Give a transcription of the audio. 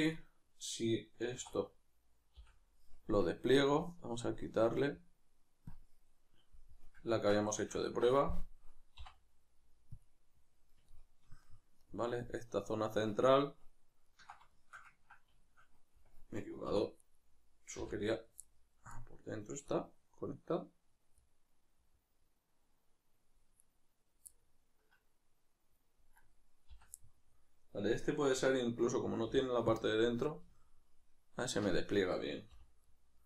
Si esto lo despliego, vamos a quitarle la que habíamos hecho de prueba. Vale, esta zona central. Me he equivocado. Solo quería... por dentro está conectado. Vale, este puede ser incluso como no tiene la parte de dentro, se me despliega bien.